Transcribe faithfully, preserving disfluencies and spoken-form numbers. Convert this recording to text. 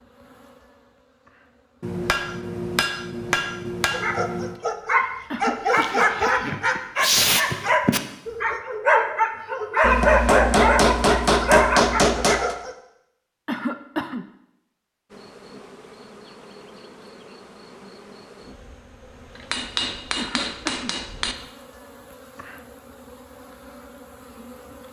(no speech)